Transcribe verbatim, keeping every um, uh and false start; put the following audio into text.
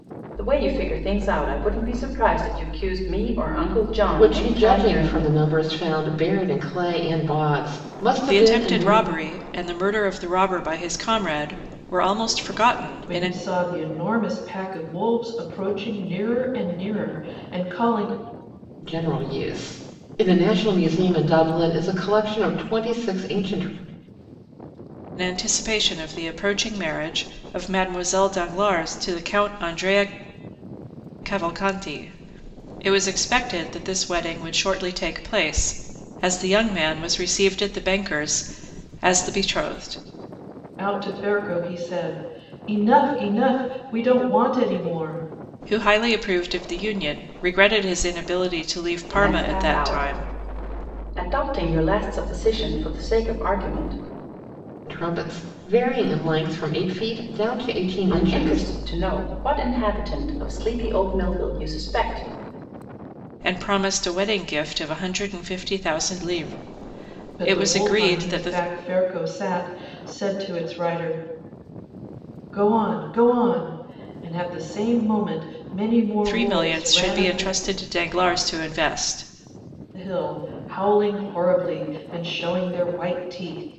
The way you figure things out, I wouldn't be surprised if you accused me or Uncle John. Which, judging from the numbers found buried in clay and box, must have been... The attempted robbery and the murder of the robber by his comrade were almost forgotten. When he saw the enormous pack of wolves approaching nearer and nearer and calling... General use. In the National Museum in Dublin is a collection of twenty-six ancient... In anticipation of the approaching marriage of Mademoiselle Danglars to the Count Andrea Cavalcanti, it was expected that this wedding would shortly take place, as the young man was received at the banker's as the betrothed. Out to Ferko he said, "Enough, enough, we don't want any more." Who highly approved of the union, regretted his inability to leave Parma at that time. Adopting your last supposition for the sake of argument. Trumpets, varying in length from eight feet down to eighteen inches. I'm interested to know what inhabitant of sleepy old Millville you suspect. And promised a wedding gift of a hundred and fifty thousand livres. But it was agreed that the fact Ferko sat said to its rider, "Go on, go on." And at the same moment, many more three millions should be entrusted to Danglars to invest. The hill, howling horribly and showing their white teeth.